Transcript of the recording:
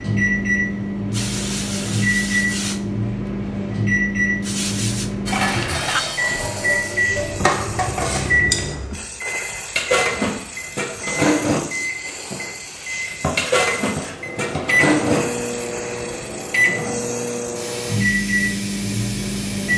(no speech)